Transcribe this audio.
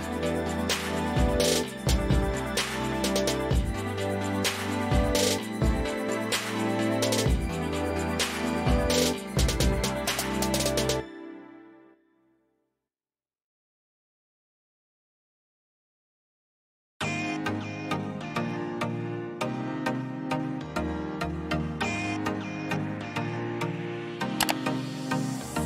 (no speech)